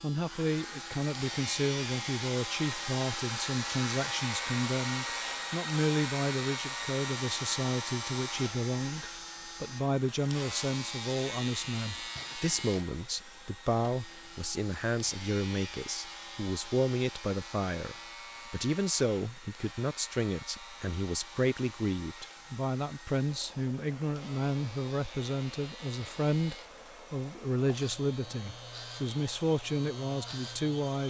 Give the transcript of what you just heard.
Unhappily, it cannot be concealed that he bore a chief part in some transactions condemned, not merely by the rigid code of the society to which he belonged, but by the general sense of all honest men. At this moment the bow was in the hands of Eurymachus, who was warming it by the fire. But even so he could not string it, and he was greatly grieved by that prince whom ignorant men have represented as the friend of religious liberty, whose misfortune it was to be too wise